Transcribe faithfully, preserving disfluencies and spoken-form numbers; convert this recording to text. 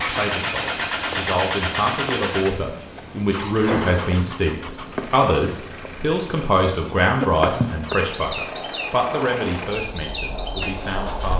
table salt dissolved in half a liter of water in which roux has been steeped. Others, pills composed of ground rice and fresh butter. But the remedy first mentioned will be found far